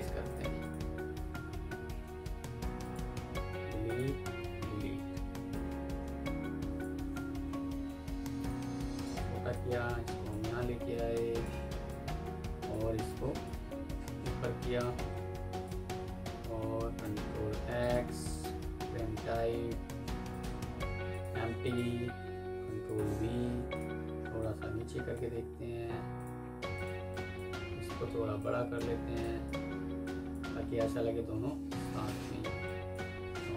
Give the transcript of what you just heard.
करते हैं। छोटा किया, इसको हम यहाँ लेके आए और इसको ऊपर किया और control X, frame type empty, control V, थोड़ा सा नीचे करके देखते हैं, इसको थोड़ा बड़ा कर लेते हैं ताकि ऐसा लगे दोनों साथ में।